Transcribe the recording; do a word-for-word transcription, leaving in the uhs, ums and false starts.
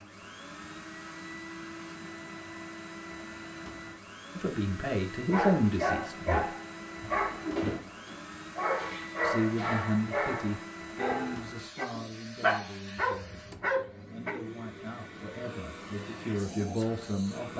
for being paid to his own deceased wife. See, with the hand of pity, there leaves a scar of indelible impurity, and you're wiped out forever with the curative balsam of